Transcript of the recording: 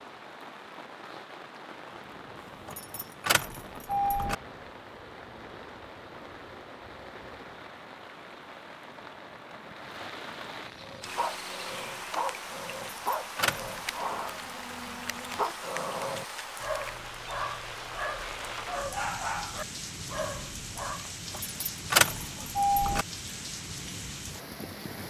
(no speech)